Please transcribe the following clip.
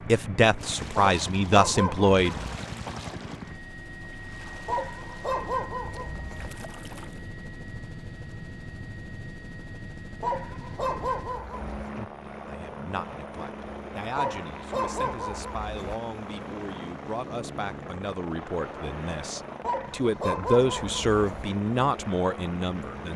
if death surprise me thus employed. Not neglected. Diogenes, who was sent as a spy long before you, brought us back another report than this. To it that those who serve be not more in number than